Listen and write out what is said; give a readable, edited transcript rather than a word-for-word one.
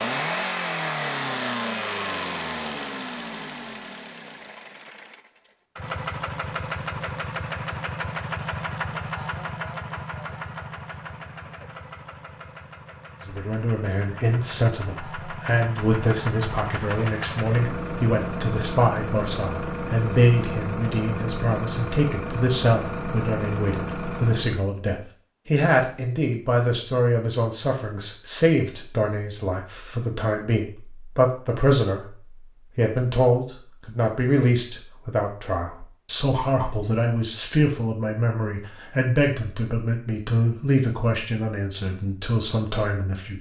He would render a man insensible, and with this in his pocket early next morning he went to the spy Barsad, and bade him redeem his promise and take him to the cell where Darnay waited for the signal of death. He had, indeed, by the story of his own sufferings, saved Darnay's life for the time being, but the prisoner, he had been told, could not be released without trial. So horrible that I was fearful of my memory, and begged him to permit me to leave the question unanswered until some time in the future.